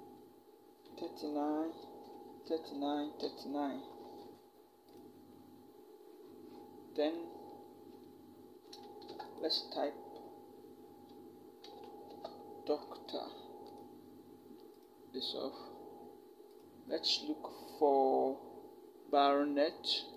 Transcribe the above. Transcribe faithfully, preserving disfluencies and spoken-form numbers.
thirty-nine, thirty-nine, thirty-nine, then let's type doctor. This off. Let's look for baronet.